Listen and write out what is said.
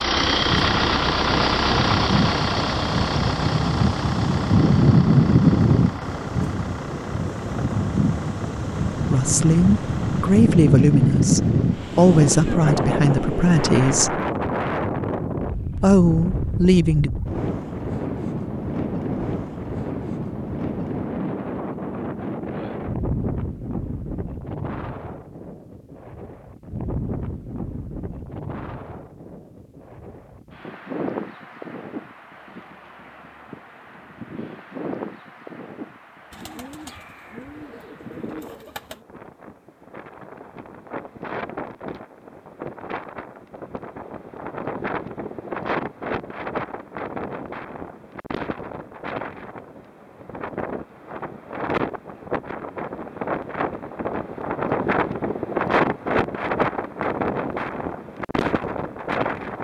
Rustling, gravely voluminous, always upright behind the proprieties. Oh, leaving.